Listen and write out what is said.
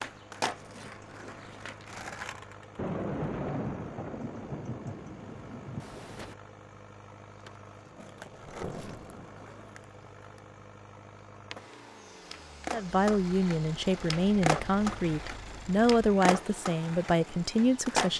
That vital union and shape remain in the concrete, no otherwise the same but by a continued succession